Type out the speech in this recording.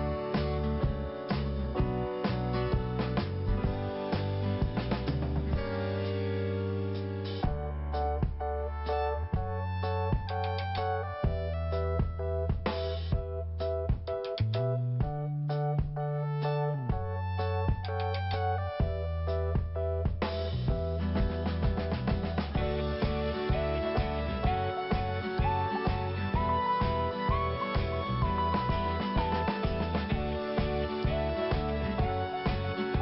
(no speech)